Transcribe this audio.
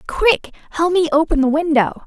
Quick, help me open the window.